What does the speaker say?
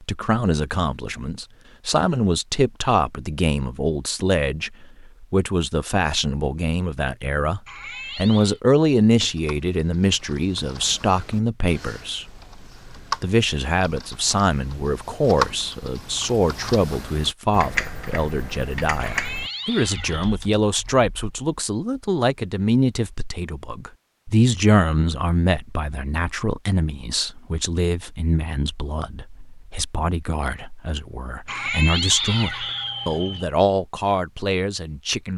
To crown his accomplishments, Simon was tip-top at the game of Old Sledge, which was the fashionable game of that era, and was early initiated in the mysteries of stalking the papers. The vicious habits of Simon were, of course, a sore trouble to his father, Elder Jedediah. Here is a germ with yellow stripes which looks a little like a diminutive potato bug. These germs are met by their natural enemies, which live in man's blood, his bodyguard, as it were, and are destroyed. Oh, that all card players and chicken